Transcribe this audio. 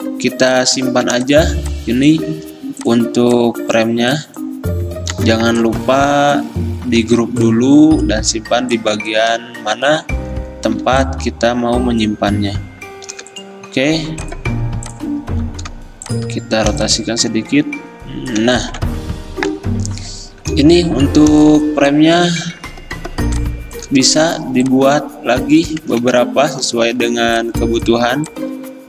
kita simpan aja ini untuk remnya. Jangan lupa di grup dulu dan simpan di bagian mana tempat kita mau menyimpannya. Oke, kita rotasikan sedikit. Nah, ini untuk remnya bisa dibuat lagi beberapa sesuai dengan kebutuhan.